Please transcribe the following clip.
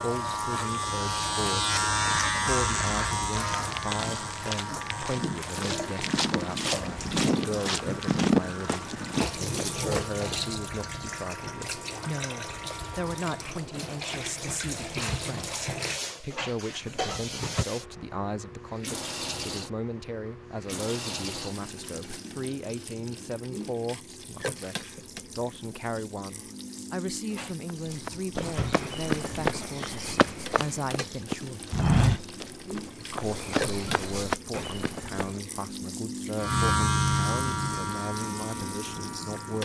gold pudding surge 4 40 ounces against 5 and 20 of the most guests were outside. The girl was evidently playing with him. To show her she was not to be trifled with. No, there were not 20 anxious to see the King of France. The picture which had presented itself to the eyes of the convict, it was momentary as a rose of the chromatoscope. 3, 18, 7, 4, muttered Rex. Dot and carry 1. I received from England 3 pairs of very fast horses, as I had been sure. The coursing tools were worth £400, but my good sir, £400 for a man in my position is not worth